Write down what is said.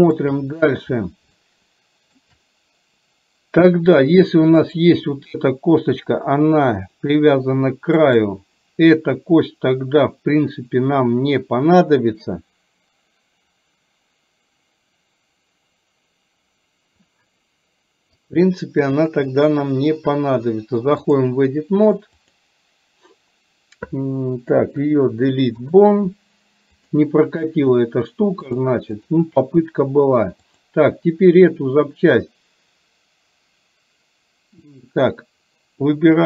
Смотрим дальше. Тогда, если у нас есть вот эта косточка, она привязана к краю, эта кость тогда в принципе нам не понадобится. В принципе, она тогда нам не понадобится. Заходим в Edit Mode. Так, ее Delete Bone. Не прокатила эта штука, значит, ну, попытка была. Так, теперь эту запчасть. Так, выбираем.